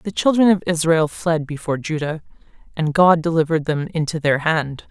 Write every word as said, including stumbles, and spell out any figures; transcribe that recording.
The children of Israel fled before Judah, and God delivered them into their hand.